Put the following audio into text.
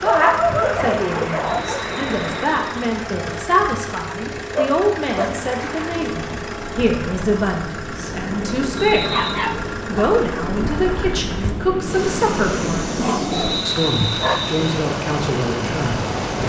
said Little Mouse, and as that meant they were satisfied, the old man said to the maiden, "Here is abundance, and to spare. Go now into the kitchen and cook some supper for us." "Stormy, James and I have counseled our return, and